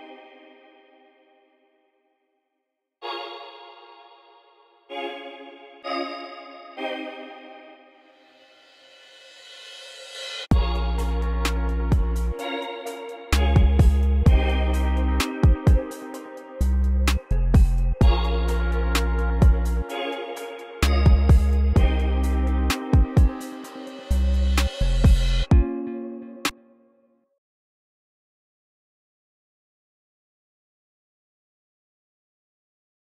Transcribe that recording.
(no speech)